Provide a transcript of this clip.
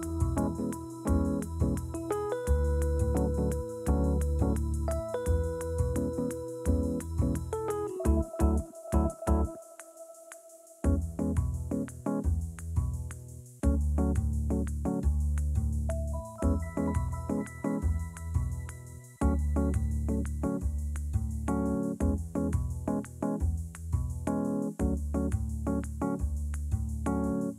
(no speech)